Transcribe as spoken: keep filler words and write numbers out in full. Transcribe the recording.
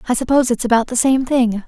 I suppose it's about the same thing.